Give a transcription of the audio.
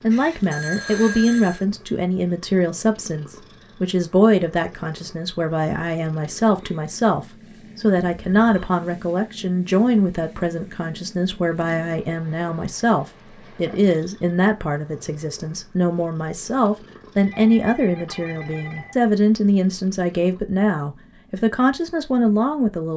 In like manner it will be in reference to any immaterial substance, which is void of that consciousness whereby I am myself to myself, so that I cannot upon recollection join with that present consciousness whereby I am now myself. It is, in that part of its existence, no more myself than any other immaterial being. It's evident in the instance I gave but now. If the consciousness went along with the little